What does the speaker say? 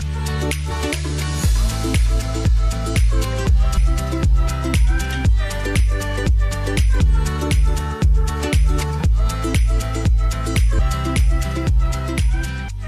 (no speech)